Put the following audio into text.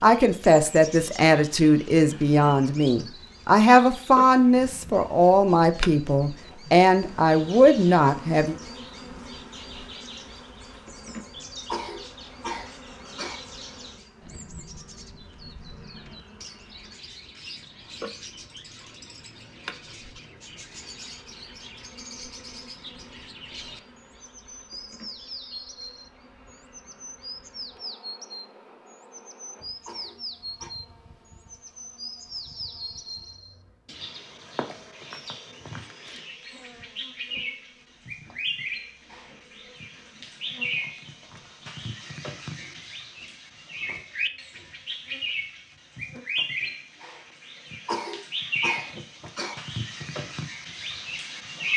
I confess that this attitude is beyond me. I have a fondness for all my people, and I would not have